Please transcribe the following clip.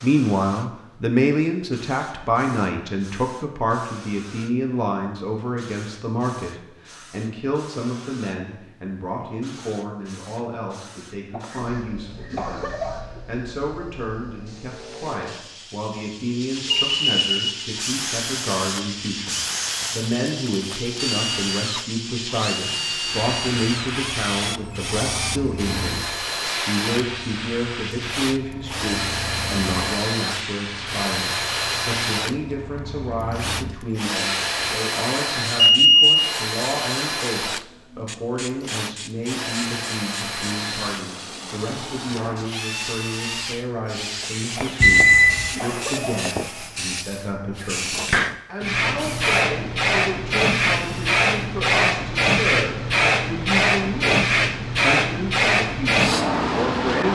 Meanwhile, the Melians attacked by night and took the part of the Athenian lines over against the market, and killed some of the men, and brought in corn and all else that they could find useful to them, and so returned and kept quiet, while the Athenians took measures to keep better guard in future. The men who had taken up and rescued Poseidon brought him into the town with the breath still in him. He lived to hear the victory of his troops, and not long after expired. But should any difference arise between them, they are to have recourse to law and faith, according as may be decreed between parties. The rest of the army returning with Phaerytus from the pursuit, stripped the dead, and set up a church. And how then was it Gentiles for us to serve?